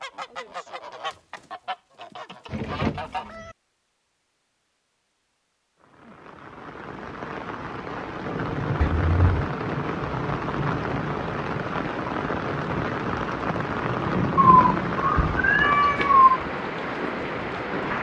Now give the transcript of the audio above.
(no speech)